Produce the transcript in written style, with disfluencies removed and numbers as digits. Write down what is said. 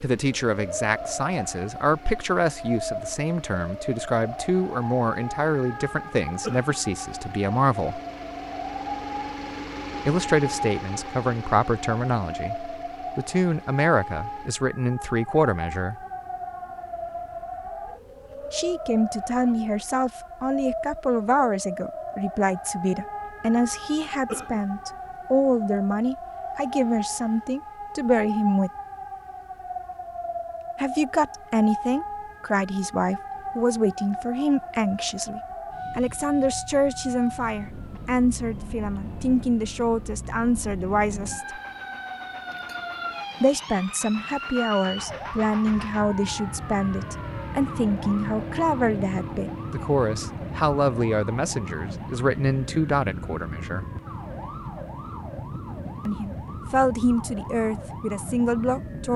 to the teacher of exact sciences our picturesque use of the same term to describe two or more entirely different things never ceases to be a marvel. Illustrative statements covering proper terminology. The tune America is written in 3/4 measure. "She came to tell me herself only a couple of hours ago," replied Subida. "And as he had spent all their money, I gave her something to bury him with." "Have you got anything?" cried his wife, who was waiting for him anxiously. "Alexander's church is on fire," answered Philemon, thinking the shortest answer the wisest. They spent some happy hours planning how they should spend it, and thinking how clever they had been. The chorus, "How lovely are the messengers," is written in 2/4 measure. Felled him to the earth with a single blow,